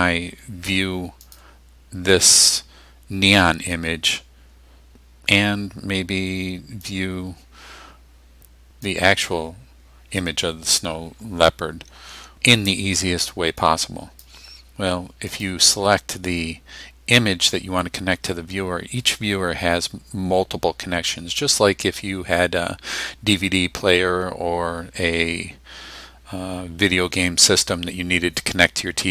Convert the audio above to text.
I view this neon image and maybe view the actual image of the snow leopard in the easiest way possible? Well, if you select the image that you want to connect to the viewer, each viewer has multiple connections, just like if you had a DVD player or a video game system that you needed to connect to your TV.